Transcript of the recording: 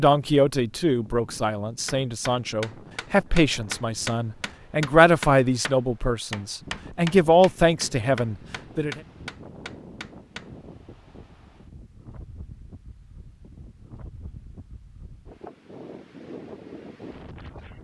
Don Quixote, too, broke silence, saying to Sancho, "Have patience, my son, and gratify these noble persons, and give all thanks to heaven that it..."